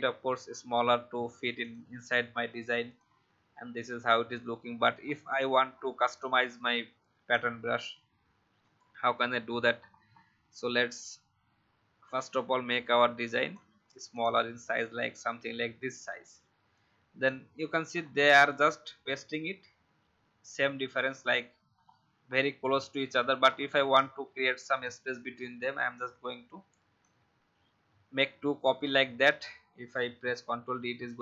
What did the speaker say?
of course smaller to fit inside my design, and this is how it is looking. But if I want to customize my pattern brush, how can I do that? So let's first of all make our design smaller in size, like something like this size. Then you can see they are just pasting it, same difference, like very close to each other. But if I want to create some space between them, I am just going to make 2 copy like that. If I press Ctrl D, it is